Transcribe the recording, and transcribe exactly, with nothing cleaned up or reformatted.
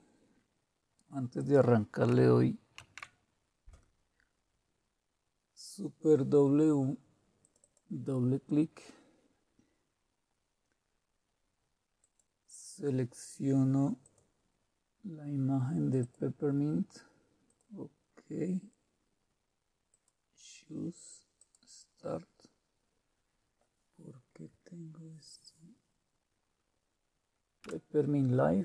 Antes de arrancar le doy super W, doble clic, selecciono la imagen de Peppermint, ok, choose start, porque tengo esto, Peppermint Live,